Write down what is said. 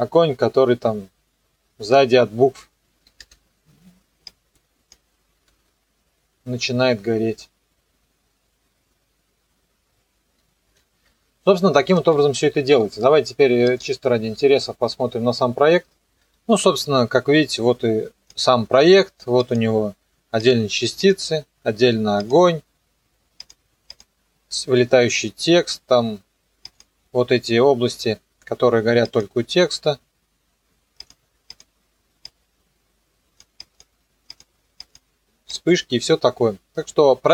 конь, который там сзади от букв начинает гореть. Собственно, таким вот образом все это делается. Давайте теперь чисто ради интереса посмотрим на сам проект. Ну, собственно, как видите, вот и сам проект. Вот у него отдельные частицы, отдельно огонь, вылетающий текст, там вот эти области, которые горят только у текста. Вспышки и все такое. Так что